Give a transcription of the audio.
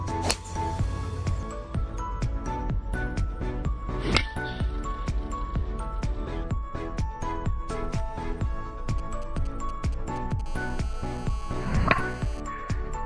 (no speech)